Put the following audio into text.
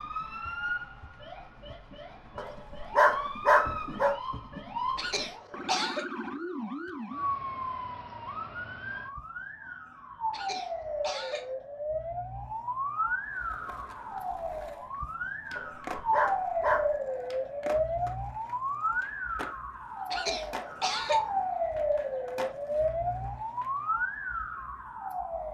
(no speech)